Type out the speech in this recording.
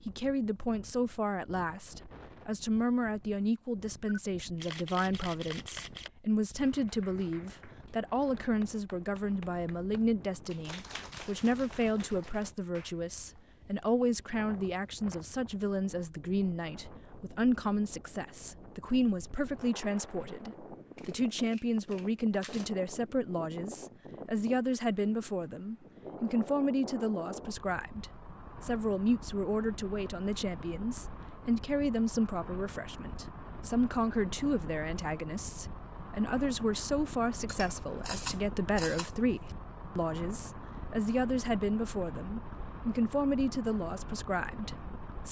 he carried the point so far at last as to murmur at the unequal dispensations of divine providence, and was tempted to believe that all occurrences were governed by a malignant destiny, which never failed to oppress the virtuous, and always crowned the actions of such villains as the Green Knight with uncommon success. The Queen was perfectly transported. The two champions were reconducted to their separate lodges, as the others had been before them, in conformity to the laws prescribed. Several mutes were ordered to wait on the champions, and carry them some proper refreshment. Some conquered 2 of their antagonists, and others were so far successful as to get the better of 3 lodges, as the others had been before them, in conformity to the laws prescribed.